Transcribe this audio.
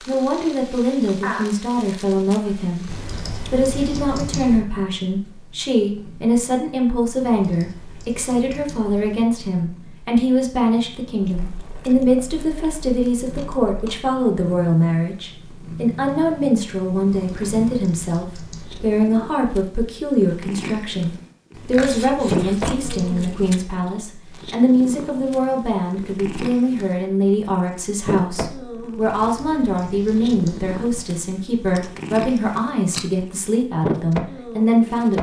No wonder that Belinda, the king's daughter, fell in love with him. But as he did not return her passion, she, in a sudden impulse of anger, excited her father against him, and he was banished the kingdom. In the midst of the festivities of the court which followed the royal marriage, an unknown minstrel one day presented himself, bearing a harp of peculiar construction. There was revelry and feasting in the queen's palace, and the music of the royal band could be plainly heard in Lady Aurochs's house, where Ozma and Dorothy remained with their hostess and keeper, rubbing her eyes to get the sleep out of them, and then found it